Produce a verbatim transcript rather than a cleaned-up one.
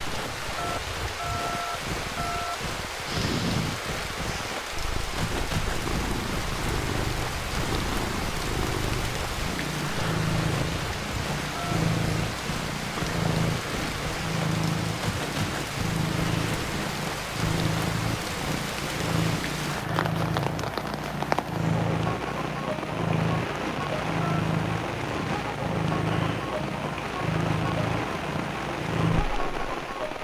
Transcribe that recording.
(no speech)